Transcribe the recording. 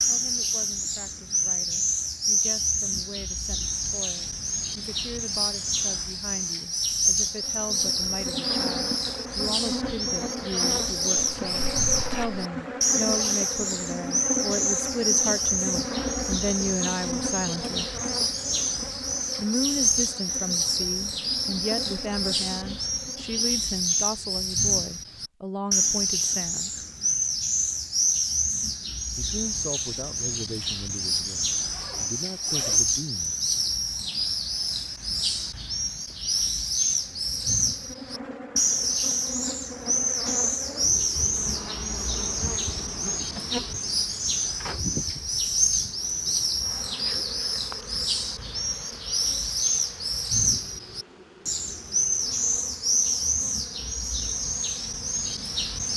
Told him it wasn't a practiced writer. You guessed from the way the sentence spoiled. You could hear the bodice tug behind you, as if it held but the might of a child. You almost pitied it, you worked so. Tell him, no, you may quibble there, or it would split his heart to know it, and then you and I were silently. The moon is distant from the sea, and yet with amber hands, she leads him, docile as a boy, along the pointed sand. He threw himself without reservation into his work. He did not think of the doom.